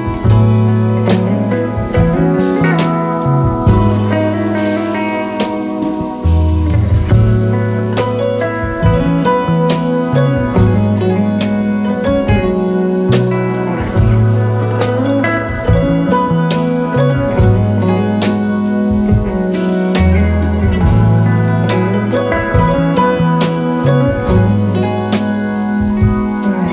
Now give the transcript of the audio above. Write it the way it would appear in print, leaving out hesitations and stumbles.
(no speech)